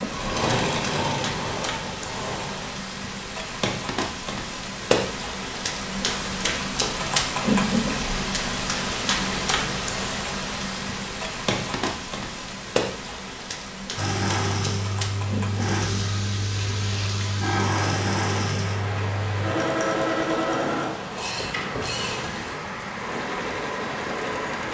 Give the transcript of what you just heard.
(no speech)